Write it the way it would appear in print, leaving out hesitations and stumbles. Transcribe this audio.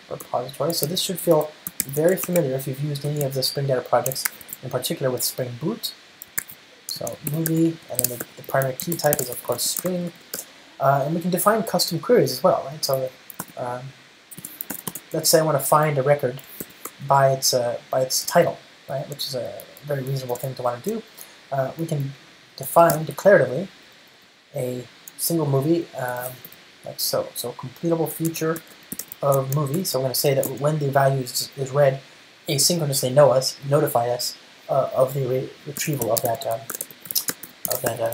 repository. So this should feel very familiar if you've used any of the Spring Data projects, in particular with Spring Boot. So movie, and then the primary key type is of course string, and we can define custom queries as well, right? So let's say I want to find a record by its title, right? Which is a very reasonable thing to want to do. We can define declaratively a single movie, like so. So completable feature of movie. So I'm going to say that when the value is read, asynchronously notify us of the retrieval of that